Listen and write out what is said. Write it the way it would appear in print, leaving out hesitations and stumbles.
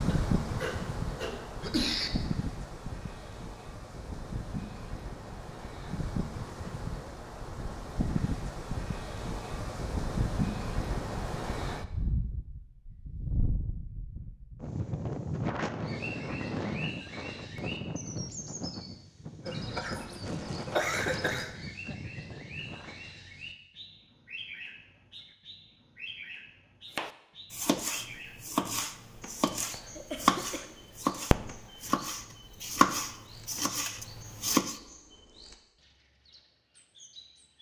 (no speech)